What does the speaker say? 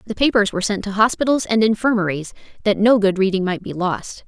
The papers were sent to hospitals and infirmaries that no good reading might be lost.